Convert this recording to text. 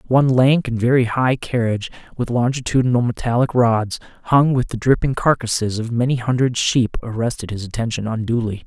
one lank and very high carriage with longitudinal metallic rods hung with the dripping carcasses of many hundred sheep arrested his attention unduly.